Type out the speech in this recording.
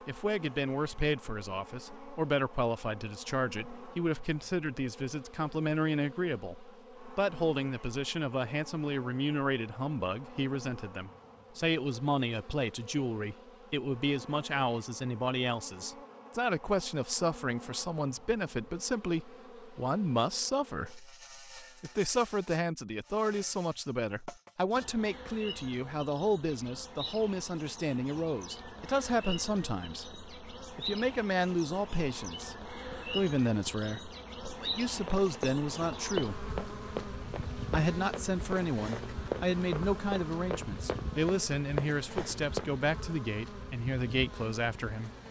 If Wegg had been worse paid for his office, or better qualified to discharge it, he would have considered these visits complimentary and agreeable. But holding the position of a handsomely remunerated humbug, he resented them. "Say it was money or plate or jewelry, it would be as much ours as anybody else's. It's not a question of suffering for someone's benefit, but simply, one must suffer. If they suffer at the hands of the authorities, so much the better." I want to make clear to you how the whole business, the whole misunderstanding arose. It does happen sometimes. If you make a man lose all patience, though even then it's rare. What you supposed then was not true. I had not sent for anyone. I had made no kind of arrangements. They listen and hear his footsteps go back to the gate, and hear the gate close after him.